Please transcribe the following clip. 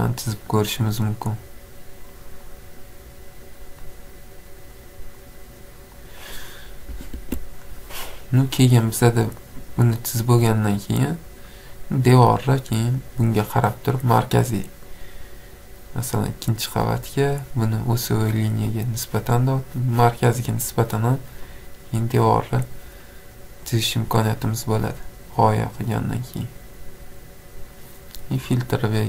чызып көрүшүңүз мүмкүн. Keyin bizada buni chizib bo'lgandan keyin devorlar keyin bunga qarab turib markaziy, masalan, ikkinchi qavatga buni o'sivoy liniyaga nisbatan markaziga nisbatan ham keyin devorlar chizish imkoniyatimiz bo'ladi g'oya qilgandan keyin. Filtrga